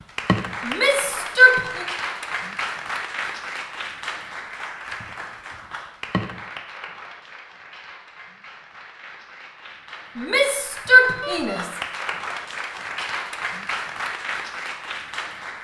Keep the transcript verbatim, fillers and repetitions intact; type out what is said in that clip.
Mister Mister Penis.